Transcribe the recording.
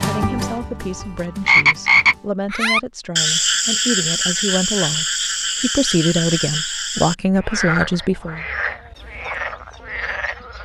cutting himself a piece of bread and cheese, lamenting at its dryness, and eating it as he went along. He proceeded out again, locking up his lodge as before.